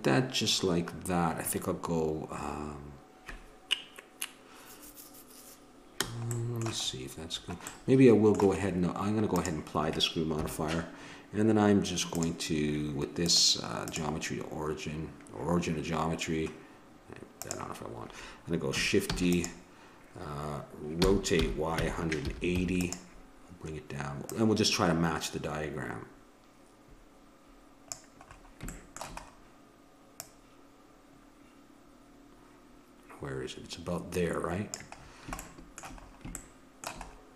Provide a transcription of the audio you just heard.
that just like that. I think I'll go, let me see if that's good. Maybe I will go ahead and, I'm going to go ahead and apply the screw modifier. And then I'm just going to, with this geometry to origin, or origin to geometry, I don't know if I want, I'm going to go Shift D, rotate Y 180, bring it down, and we'll just try to match the diagram. Where is it? It's about there, right?